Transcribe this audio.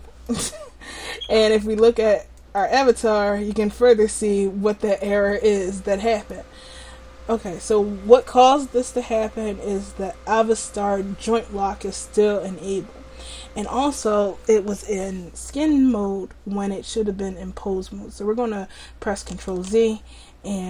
And if we look at our avatar, you can further see what the error is that happened. Okay, so what caused this to happen is the Avastar joint lock is still enabled. And also, it was in skin mode when it should have been in pose mode. So we're going to press Ctrl Z and